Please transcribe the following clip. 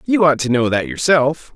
You ought to know that yourself.